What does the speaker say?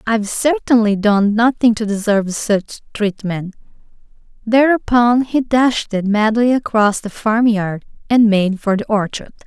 I've certainly done nothing to deserve such treatment." Thereupon he dashed it madly across the farmyard and made for the orchard.